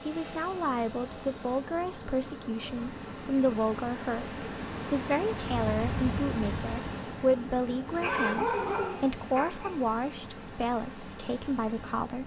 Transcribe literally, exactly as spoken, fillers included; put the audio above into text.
He was now liable to the vulgarest persecution from the vulgar herd. His very tailor and bootmaker would beleaguer him, and coarse unwashed bailiffs take him by the collar.